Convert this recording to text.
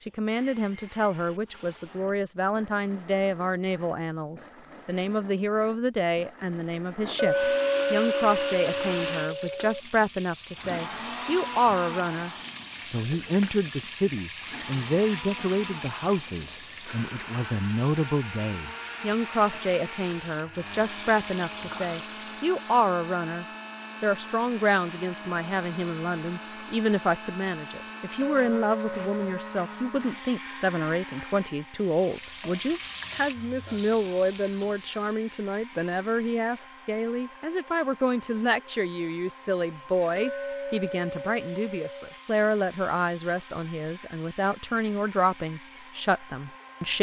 She commanded him to tell her which was the glorious Valentine's Day of our naval annals, the name of the hero of the day, and the name of his ship. Young Crossjay attained her, with just breath enough to say, "You are a runner." So he entered the city, and they decorated the houses, and it was a notable day. Young Crossjay attained her, with just breath enough to say, "You are a runner." There are strong grounds against my having him in London, even if I could manage it. If you were in love with a woman yourself, you wouldn't think 7 or 8 and 20 too old, would you? "Has Miss Milroy been more charming tonight than ever?" he asked gaily. "As if I were going to lecture you, you silly boy." He began to brighten dubiously. Clara let her eyes rest on his, and without turning or dropping, shut them.